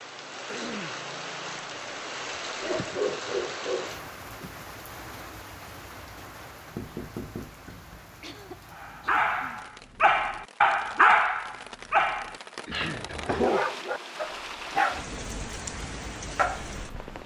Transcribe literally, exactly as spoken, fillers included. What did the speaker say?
(no speech)